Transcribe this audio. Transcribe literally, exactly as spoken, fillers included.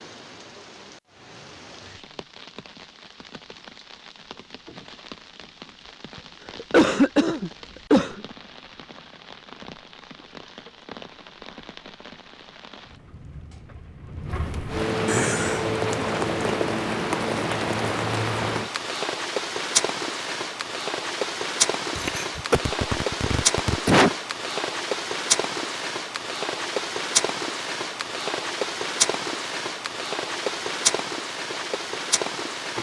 (no speech)